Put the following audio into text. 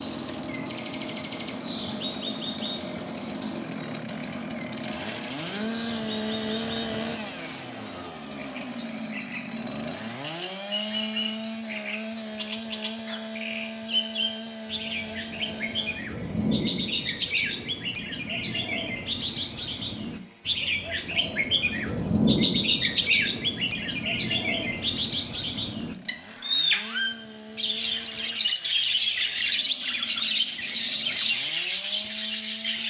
(no speech)